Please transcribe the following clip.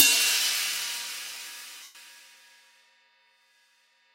(no speech)